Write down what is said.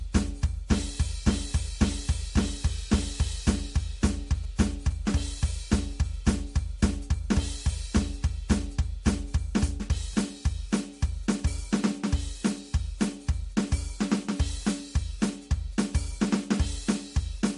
(no speech)